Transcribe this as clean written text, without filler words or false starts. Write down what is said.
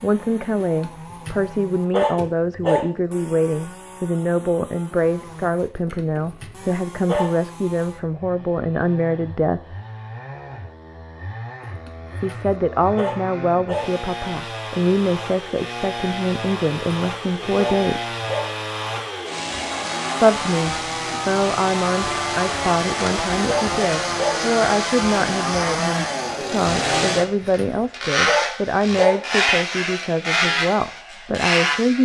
Once in Calais, Percy would meet all those who were eagerly waiting for the noble and brave Scarlet Pimpernel that had come to rescue them from horrible and unmerited death. He said that all is now well with dear Papa, and we may safely expect him here in England in less than 4 days. Loved me. Oh, Armand, I thought at one time that he did, or I could not have married him. Thought, as everybody else did, that I married Sir Percy because of his wealth. But I assure you